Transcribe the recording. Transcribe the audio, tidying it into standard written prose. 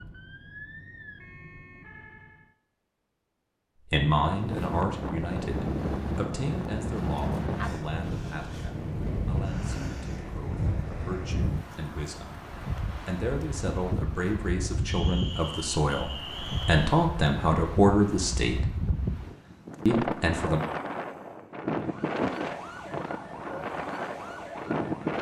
In mind and art united, obtained as their law, the land of Pathia, a land suited to the growth of virtue and wisdom. And there they settled a brave race of children of the soil, and taught them how to order the state. And for the